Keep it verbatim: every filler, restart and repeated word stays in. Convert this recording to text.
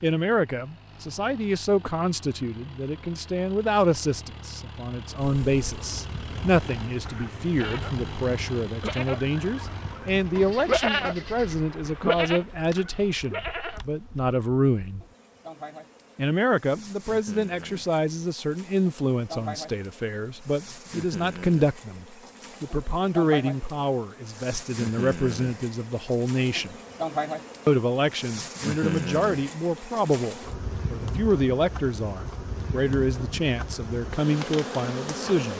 In America, society is so constituted that it can stand without assistance upon its own basis. Nothing is to be feared from the pressure of external dangers, and the election of the president is a cause of agitation, but not of ruin. In America, the president exercises a certain influence on state affairs, but he does not conduct them. The preponderating power is vested in the representatives of the whole nation. The vote of elections rendered a majority more probable, for the fewer the electors are, the greater is the chance of their coming to a final decision.